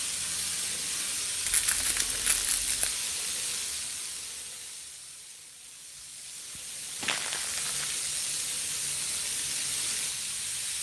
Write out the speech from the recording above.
(no speech)